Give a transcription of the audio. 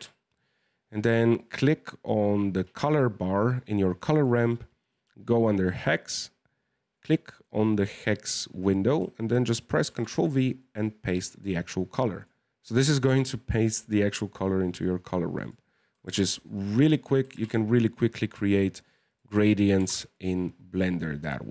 And then click on the color bar in your color ramp, go under hex, click on the hex window, and then just press Ctrl-V and paste the actual color. So this is going to paste the actual color into your color ramp, which is really quick. You can really quickly create gradients in Blender that way.